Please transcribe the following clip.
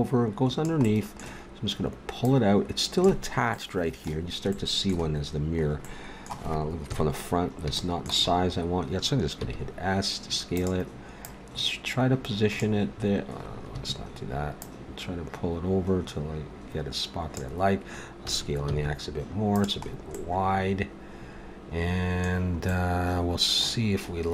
over, it goes underneath. So I'm just going to pull it out. It's still attached right here. You start to see one as the mirror from the front. That's not the size I want yet, so I'm just going to hit S to scale it. Just try to position it there. Let's not do that. Try to pull it over till I get a spot that I like. I'll scale in the X a bit more. It's a bit wide, and we'll see if we